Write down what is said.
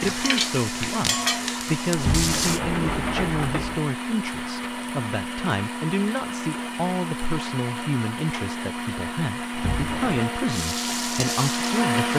It appears so to us because we see only the general historic interest of that time and do not see all the personal human interest that people had. The Italian prisons and austere